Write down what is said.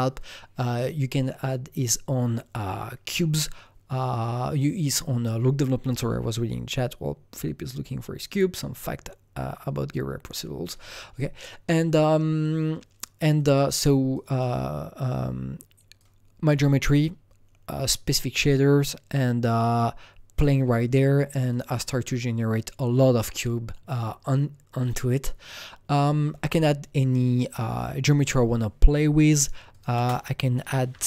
you can add his own cubes. Is on log development. Sorry, I was reading in chat while Philip is looking for his cube. Some fact about Guerrilla procedurals. Okay, so my geometry, specific shaders, and playing right there, and I start to generate a lot of cube onto it. I can add any geometry I want to play with. I can add